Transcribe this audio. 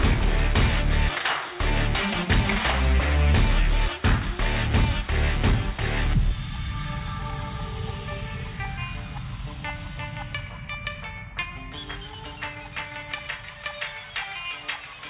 (no speech)